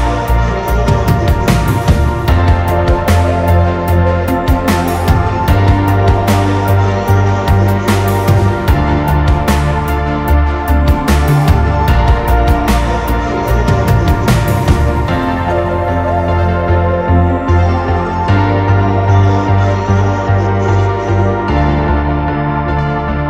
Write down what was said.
(no speech)